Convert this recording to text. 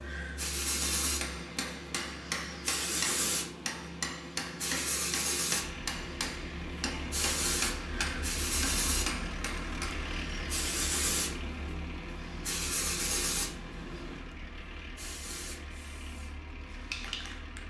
(no speech)